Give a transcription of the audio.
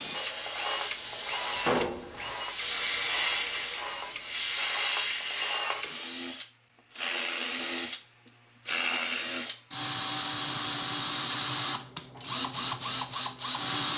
(no speech)